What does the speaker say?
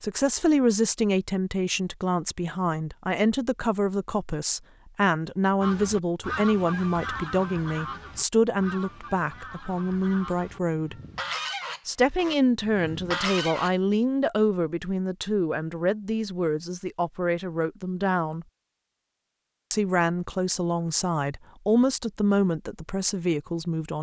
Successfully resisting a temptation to glance behind, I entered the cover of the coppice and, now invisible to anyone who might be dogging me, stood and looked back upon the moonbright road. Stepping in turn to the table, I leaned over between the two and read these words as the operator wrote them down. He ran close alongside, almost at the moment that the press of vehicles moved on